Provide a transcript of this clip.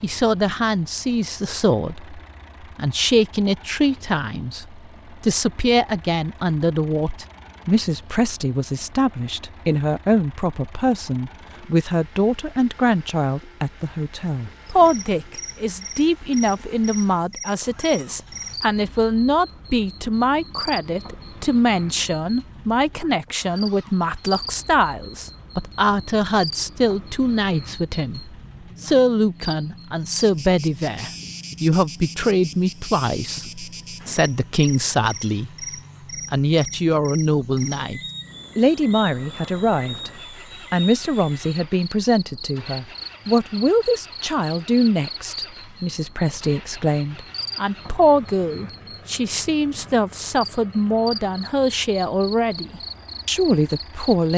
He saw the hand seize the sword and, shaking it 3 times, disappear again under the water. Mrs. Presty was established in her own proper person, with her daughter and grandchild at the hotel. Poor Dick is deep enough in the mud as it is, and it will not be to my credit to mention my connection with Matlock Styles. But Arthur had still 2 knights with him, Sir Lucan and Sir Bedivere. "You have betrayed me twice," said the king sadly, "and yet you are a noble knight." Lady Myrie had arrived, and Mr. Romsey had been presented to her. "What will this child do next?" Mrs. Presty exclaimed. "And poor girl, she seems to have suffered more than her share already." Surely the poor